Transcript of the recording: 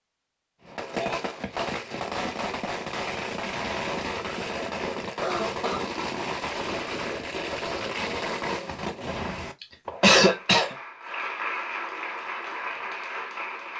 (no speech)